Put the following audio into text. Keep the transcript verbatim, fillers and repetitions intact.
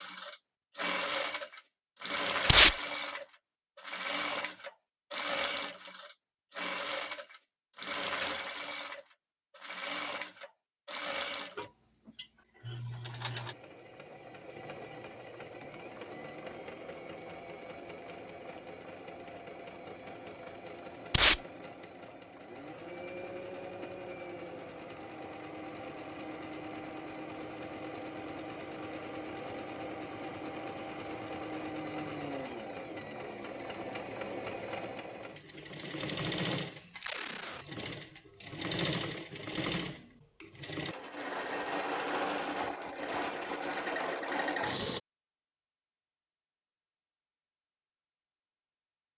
(no speech)